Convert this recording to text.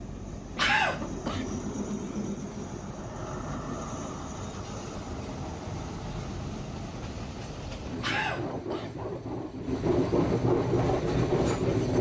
(no speech)